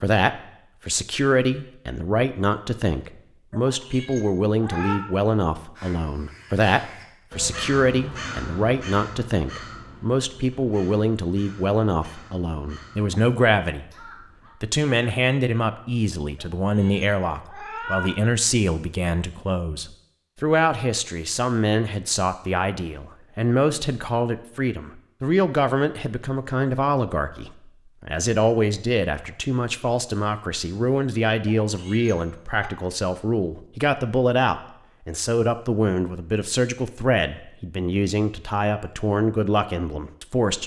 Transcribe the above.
For that, for security and the right not to think, most people were willing to leave well enough alone. For that, for security and the right not to think, most people were willing to leave well enough alone. There was no gravity. The two men handed him up easily to the one in the airlock, while the inner seal began to close. Throughout history, some men had sought the ideal, and most had called it freedom. The real government had become a kind of oligarchy, as it always did after too much false democracy ruined the ideals of real and practical self-rule. He got the bullet out and sewed up the wound with a bit of surgical thread he'd been using to tie up a torn good luck emblem. Forced